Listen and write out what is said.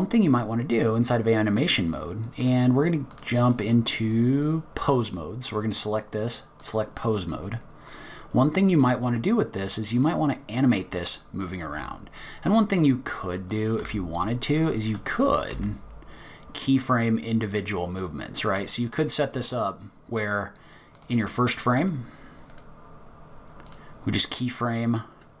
thing you might want to do inside of animation mode, and we're going to jump into pose mode. So we're going to select this, select pose mode. One thing you might want to do with this is you might want to animate this moving around. And one thing you could do if you wanted to is you could keyframe individual movements, right? So you could set this up where in your first frame, we just keyframe